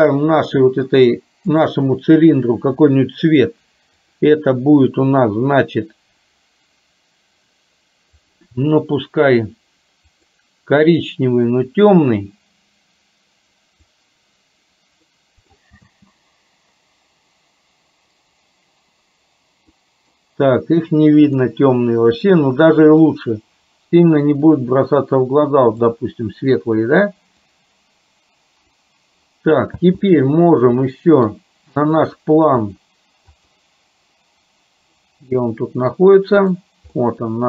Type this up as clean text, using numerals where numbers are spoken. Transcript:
нашему цилиндру какой-нибудь цвет, это будет у нас, значит, ну пускай коричневый, но темный. Так, их не видно темные вообще, но даже и лучше. Сильно не будет бросаться в глаза, вот, допустим, светлые, да? Так, теперь можем еще на наш план, где он тут находится, вот он,